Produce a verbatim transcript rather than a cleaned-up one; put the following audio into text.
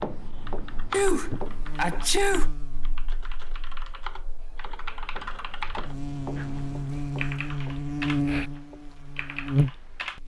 Achoo! Achoo!